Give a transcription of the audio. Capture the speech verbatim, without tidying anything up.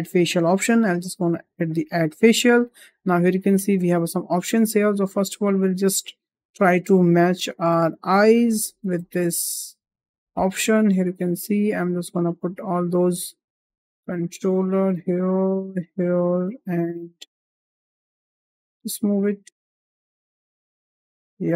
facial option. I'm just going to hit the add facial. Now here you can see we have some options here. So first of all, we'll just try to match our eyes with this option. Here you can see I'm just going to put all those controller here, here, and just move it.